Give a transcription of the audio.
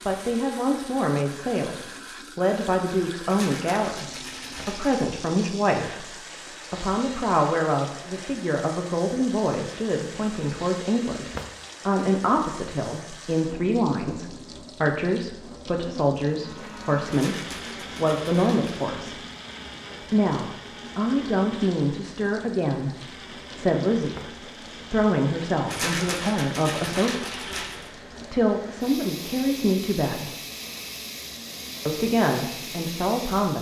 But they had once more made sail, led by the Duke's only galley, a present from his wife, upon the prow whereof the figure of a golden boy stood pointing towards England. On an opposite hill, in 3 lines, archers, foot soldiers, horsemen, was the Norman force. "Now, I don't mean to stir again," said Lizzie, throwing herself into a corner of a sofa, "till somebody carries me to bed." Rose again and fell upon them.